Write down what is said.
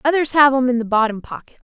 Others have them in the bottom pocket.